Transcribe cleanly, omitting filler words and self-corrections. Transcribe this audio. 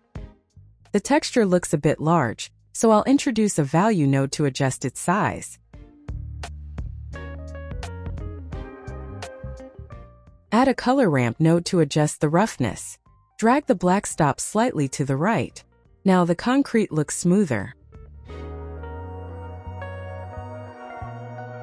The texture looks a bit large, so I'll introduce a value node to adjust its size. Add a color ramp node to adjust the roughness. Drag the black stop slightly to the right. Now the concrete looks smoother.